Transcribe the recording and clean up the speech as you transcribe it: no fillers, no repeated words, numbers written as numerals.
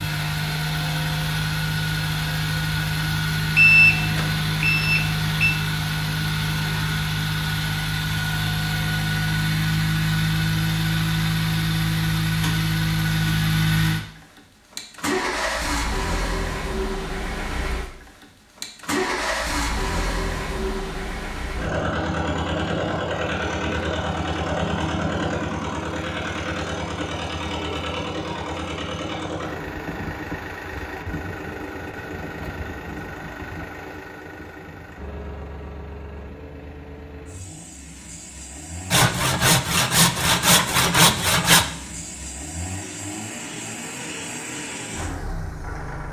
(no speech)